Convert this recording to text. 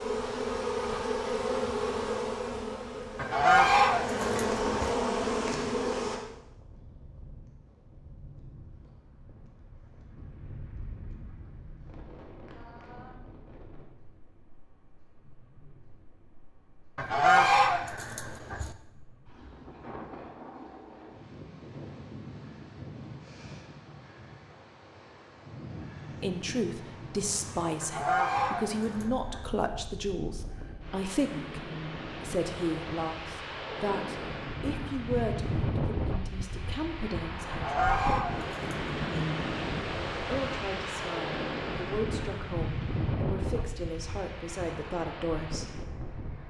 In truth, despise him, because he would not clutch the jewels. I think, said he at last, that if you were to put them into Mr. Camperdown's house... Earl tried to smile, but the word struck home and were fixed in his heart beside the thought of Doris.